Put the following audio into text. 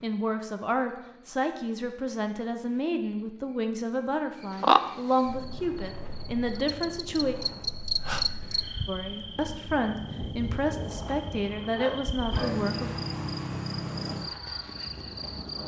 In works of art, Psyche is represented as a maiden with the wings of a butterfly, along with Cupid, in the different situations. The best friend impressed the spectator that it was not the work of